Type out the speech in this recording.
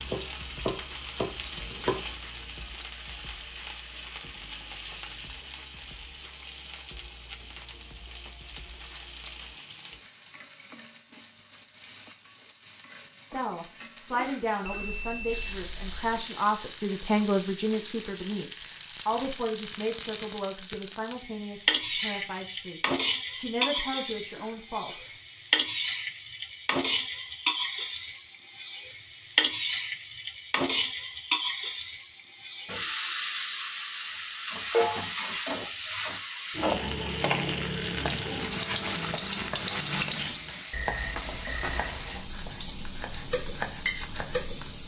Fell, sliding down over the sun-baked roof and crashing off it through the tangle of Virginia's creeper beneath, all before the dismayed circle below could give a simultaneous, terrified shriek. She never tells you it's your own fault.